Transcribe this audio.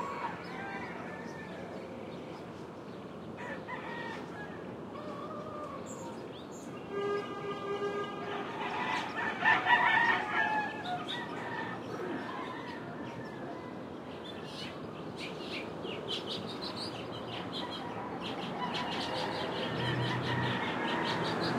(no speech)